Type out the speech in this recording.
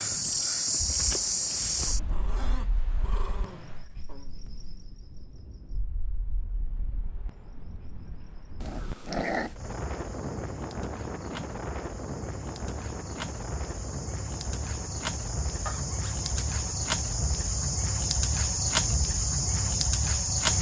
(no speech)